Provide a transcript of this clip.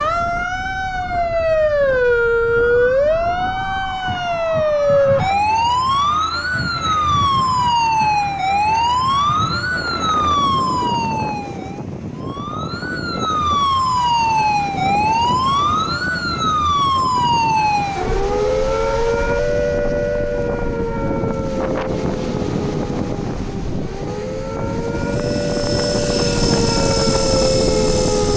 (no speech)